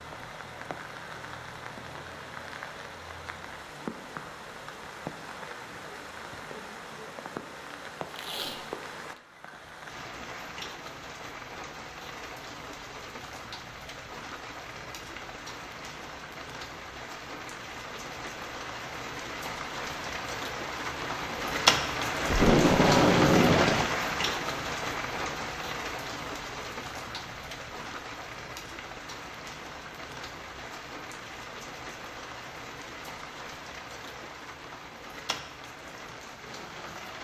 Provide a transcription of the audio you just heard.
(no speech)